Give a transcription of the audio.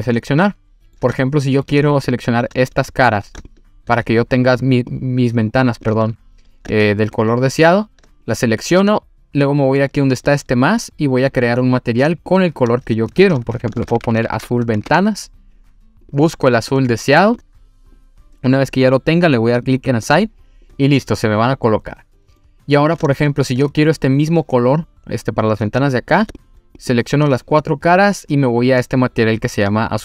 seleccionar. Por ejemplo, si yo quiero seleccionar estas caras para que yo tenga mis ventanas, perdón, del color deseado, las selecciono. Luego me voy a ir aquí donde está este más y voy a crear un material con el color que yo quiero. Por ejemplo, puedo poner azul ventanas. Busco el azul deseado. Una vez que ya lo tenga, le voy a dar clic en Assign y listo, se me van a colocar. Y ahora, por ejemplo, si yo quiero este mismo color para las ventanas de acá, selecciono las 4 caras y me voy a este material que se llama azul